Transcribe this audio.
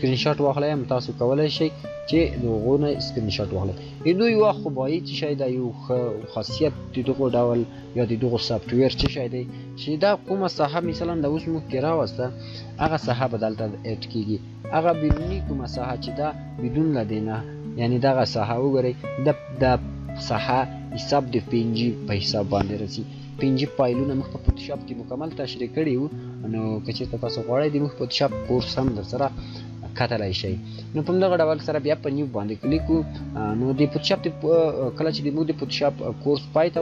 سکرین شاټ واخلئ هم تاسو کولی شئ چې د هغو نه سکرین شاټ واخلئ. د دوی وخت خو وایي چې شی دا یو خاصیت د دغو ډول یا د دغو سافټویر څه شی دی چې دا کومه ساحه مثلا د اوس موږ کې راوسته هغه ساحه به دلته اډ کېږي. هغه بیروني کومه ساحه چې دا بدون له دې نه یعنې دغه ساحه وګورئ د ساحه حساب د PNG په حساب باندې راځي. PNG فایلونه موږ په فوټوشاپ کې مکمل تشریح کړي وو، نو که چېرته تاسو غواړئ د موږ فوټوشاپ کورس هم درسره کتلی شئ. نو په همدغه ډول سره بیا په نیو باندې کلیک کړو. نو د فوټوشاپ کله چې موږ د فوټوشاپ کورس پای ته